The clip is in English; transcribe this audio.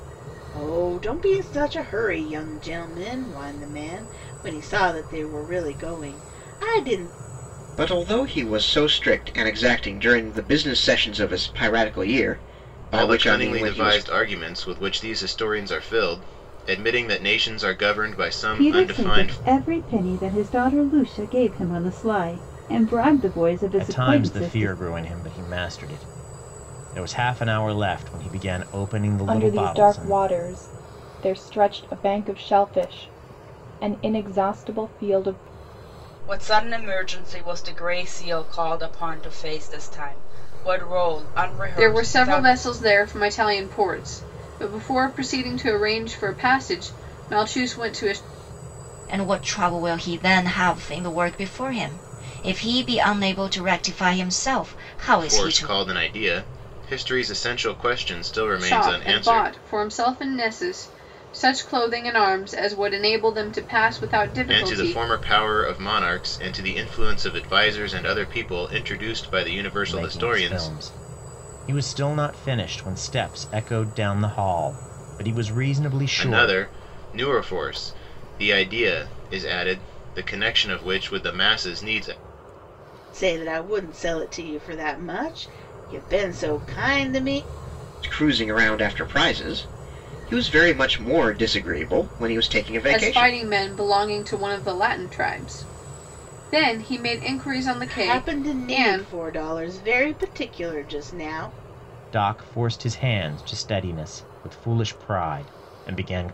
"Oh, don't be in such a hurry, young gentleman," whined the man, when he saw that they were really going. "I didn't..." But although he was so strict and exacting during the business sessions of his piratical year, all the cunningly devised arguments with which these historians are filled, admitting that nations are governed by some undefined... Peter saved every penny that his daughter Lucia gave him on the sly, and bribed the boys of his acquaintances. At times the fear grew in him, but he mastered it. There was half an hour left when he began opening the little bottles. Under these dark waters, there stretched a bank of shellfish, an inexhaustible field of... What sudden emergency was the Grey Seal called upon to face this time? What role, unrehearsed... There were several vessels there from Italian ports, but before proceeding to arrange for a passage, Malchus went to his... And what trouble will he then have in the work before him? If he be unable to rectify himself, how is he to... called an idea... History's essential question still remains unanswered. And bought for himself and Nessus such clothing and arms as would enable them to pass without difficulty. And to the former power of monarchs, and to the influence of advisers and other people introduced by the universal historians. He was still not finished when steps echoed down the hall, but he was reasonably sure. Another, newer force, the idea, is added, the connection of which with the masses needs it. Say that I wouldn't sell it to you for that much. You've been so kind to me. Cruising around after prizes, he was very much more disagreeable when he was taking a vacation. As fighting men belonging to one of the Latin tribes. Then he made inquiries on the quay. I happened to need $4, very particular just now. Doc forced his hands to steadiness with foolish pride and began